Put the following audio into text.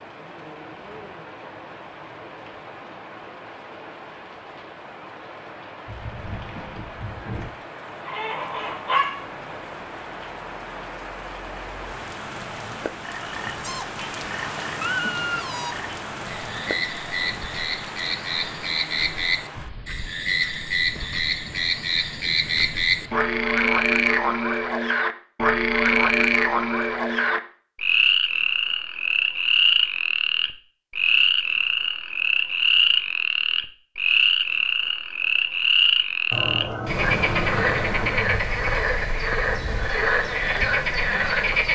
(no speech)